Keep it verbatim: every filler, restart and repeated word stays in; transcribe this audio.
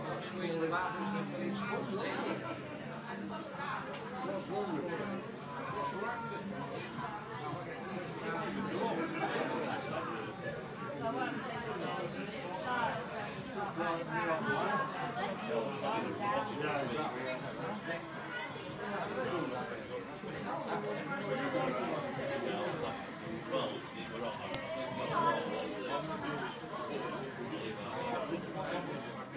(no speech)